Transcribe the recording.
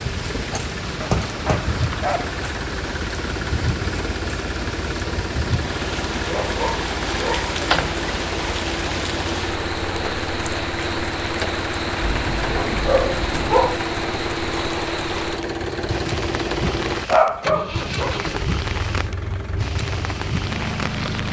(no speech)